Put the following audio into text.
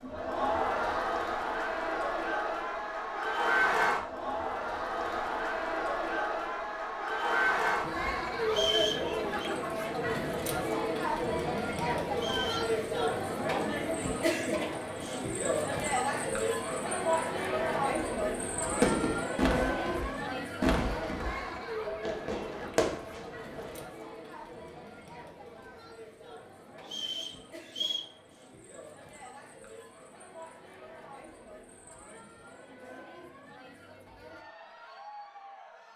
(no speech)